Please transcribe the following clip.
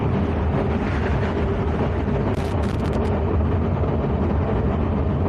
(no speech)